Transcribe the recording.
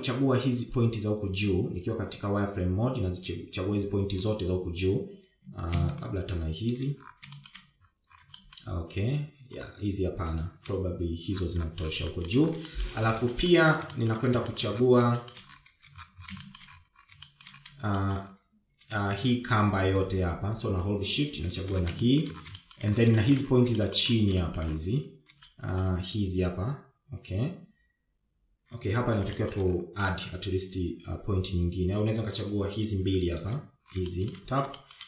Chagua hizi pointi za huku juu nikiwa katika wireframe mode, nazichagua hizi pointi zote za huku juu kabla hata na hizi. Okay, hizi hapana, probably hizo zinatosha huko juu. Alafu pia ninakwenda kuchagua hii kamba yote hapa. So na hold shift nachagua na hii, and then na hizi pointi za chini hapa hizi hapa. Okay, hapa inatakiwa tu add at least point nyingine. Au unaweza kuchagua hizi mbili hapa, hizi tap,